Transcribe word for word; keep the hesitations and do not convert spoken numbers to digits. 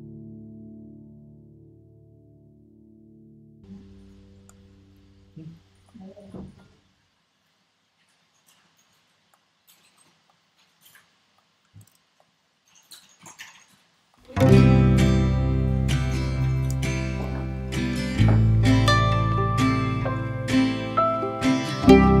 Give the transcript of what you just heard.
(no speech)